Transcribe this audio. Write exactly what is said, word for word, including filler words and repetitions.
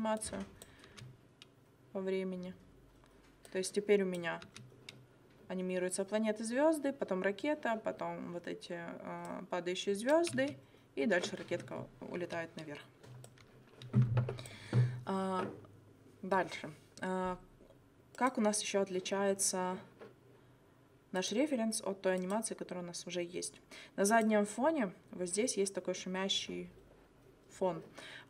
информацию по времени. То есть теперь у меня анимируются планеты, звезды, потом ракета, потом вот эти э, падающие звезды, и дальше ракетка улетает наверх. А, дальше. А, как у нас еще отличается наш референс от той анимации, которая у нас уже есть? На заднем фоне вот здесь есть такой шумящий фон.